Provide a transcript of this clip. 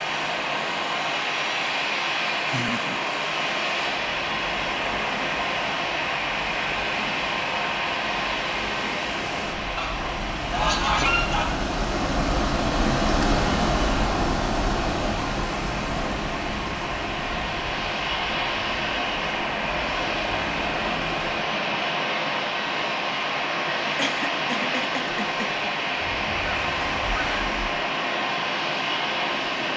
(no speech)